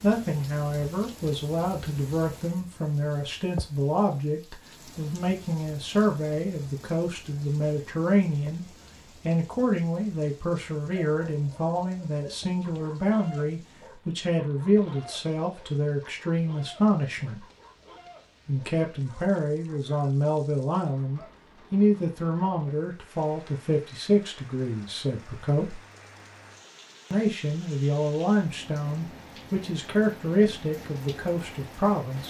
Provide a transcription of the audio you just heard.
Nothing, however, was allowed to divert them from their ostensible object of making a survey of the coast of the Mediterranean, and accordingly they persevered in following that singular boundary which had revealed itself to their extreme astonishment. When Captain Parry was on Melville Island, he knew the thermometer to fall to 56 degrees, said Procope. The formation of yellow limestone, which is characteristic of the coast of Provence,